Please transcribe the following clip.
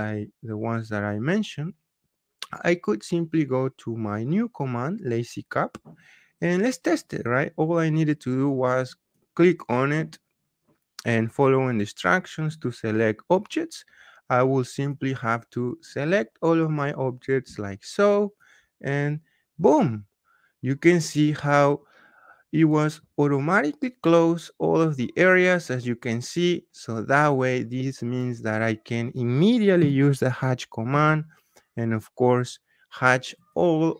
the ones that I mentioned, I could simply go to my new command, lazycap, and let's test it, right? All I needed to do was click on it and following the instructions to select objects. I will simply have to select all of my objects like so, and boom, you can see how it was automatically close all of the areas, as you can see. So that way, this means that I can immediately use the hatch command and of course hatch all